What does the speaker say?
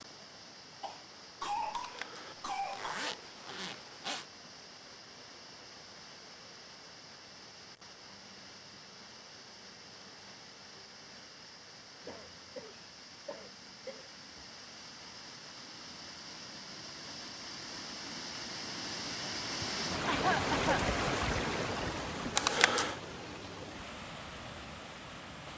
(no speech)